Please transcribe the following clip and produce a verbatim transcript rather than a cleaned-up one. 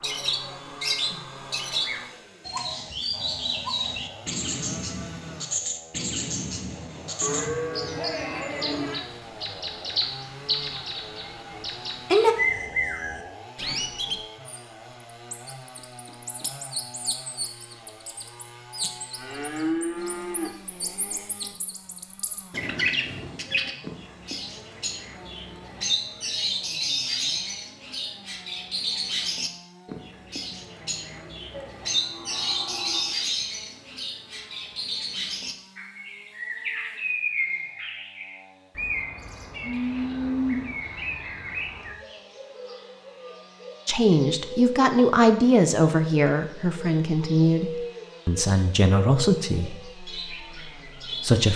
Changed. You've got new ideas over here, her friend continued. And generosity. Such a